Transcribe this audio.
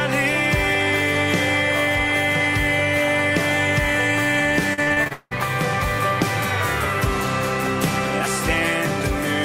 (no speech)